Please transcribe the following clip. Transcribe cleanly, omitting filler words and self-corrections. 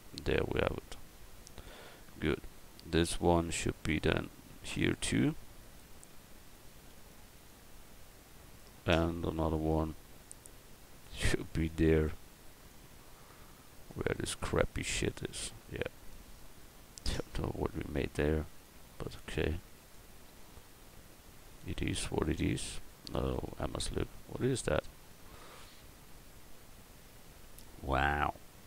There we have it. Good. This one should be done here too, and another one should be there where this crappy shit is. Yeah, don't know what we made there, but okay, it is what it is. No, I must look. What is that? Wow,